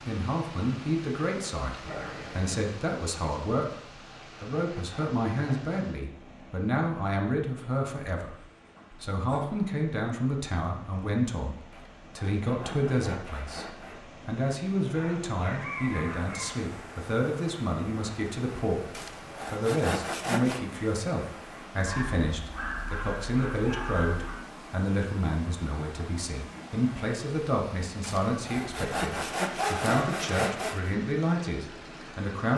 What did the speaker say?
In Halfman heaved a great sigh and said that was hard work. The rope has hurt my hands badly, but now I am rid of her forever. So Halfman came down from the tower and went on, till he got to a desert place. And as he was very tired, he lay down to sleep. A third of this money you must give to the poor, but the rest you may keep for yourself. As he finished, the cocks in the village crowed, and the little man was nowhere to be seen. In place of the darkness and silence he expected, he found the church brilliantly lighted, and a crowd